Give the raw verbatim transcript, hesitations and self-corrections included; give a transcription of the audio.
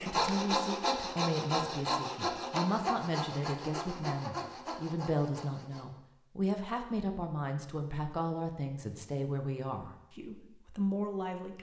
Continue your secret? I mean, it must be a secret. I must not mention it at Guestwick Manor. Even Belle does not know. We have half made up our minds to unpack all our things and stay where we are. You, with a more lively